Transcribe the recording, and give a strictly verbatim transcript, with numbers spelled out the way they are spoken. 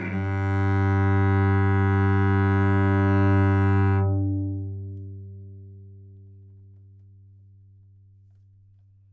(no speech)